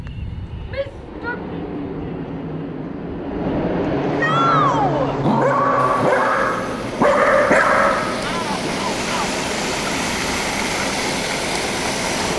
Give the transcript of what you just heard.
(no speech)